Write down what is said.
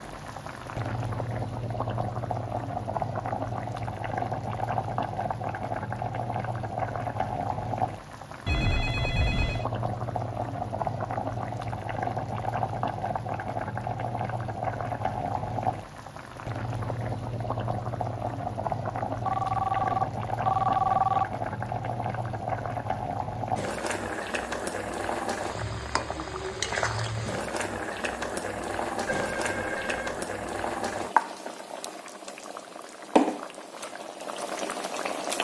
(no speech)